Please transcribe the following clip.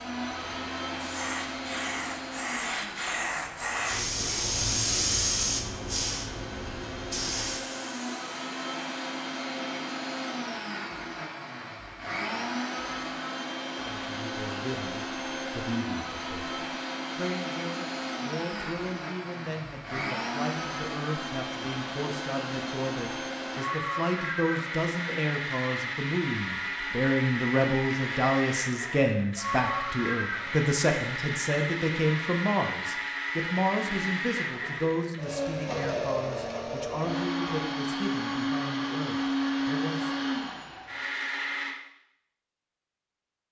The beauty of the film. Stranger, more thrilling even than had been the flight of the Earth after being forced out of its orbit, was the flight of those dozen air cars of the Moon, bearing the rebels of Dalius' Gens back to Earth. The second had said that they came from Mars, yet Mars was invisible to those in the speeding air cars, which argued that it was hidden behind the Earth. There was